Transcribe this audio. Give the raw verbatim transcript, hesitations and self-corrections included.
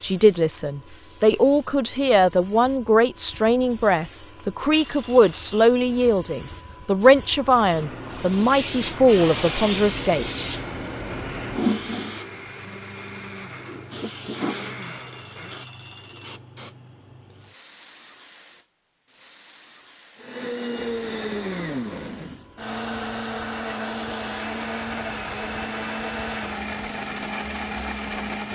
She did listen. They all could hear the one great straining breath, the creak of wood slowly yielding, the wrench of iron, the mighty fall of the ponderous gate.